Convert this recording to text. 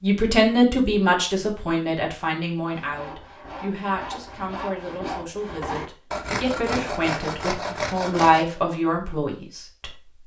You pretended to be much disappointed at finding Moin out. You had just come for a little social visit to get better acquainted with the home life of your employees.